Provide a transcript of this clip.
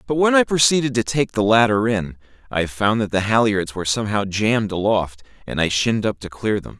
But when I proceeded to take the ladder in, I found that the halyards were somehow jammed aloft, and I shinned up to clear them.